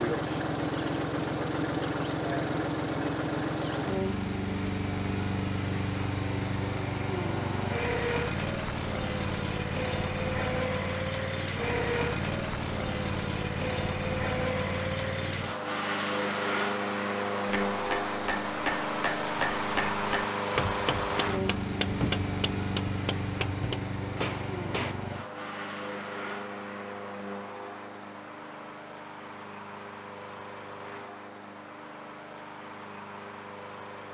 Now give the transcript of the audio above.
(no speech)